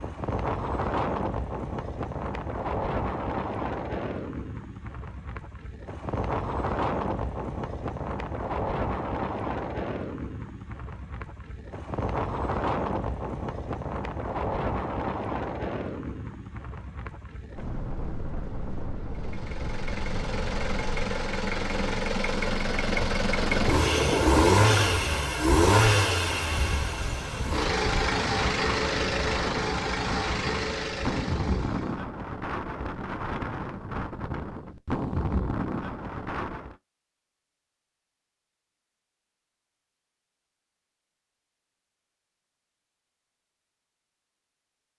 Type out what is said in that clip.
(no speech)